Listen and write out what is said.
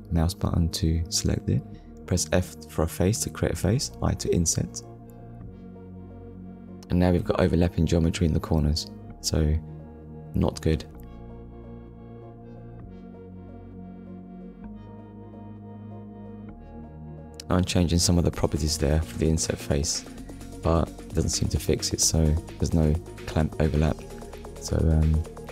mouse button to select it. Press F for a face to create a face, I to inset. And now we've got overlapping geometry in the corners, so not good. I'm changing some of the properties there for the inset face, but it doesn't seem to fix it, so there's no clamp overlap. So